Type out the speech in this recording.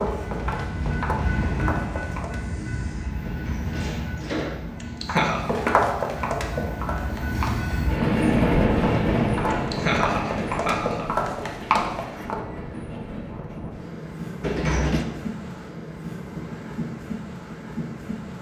(no speech)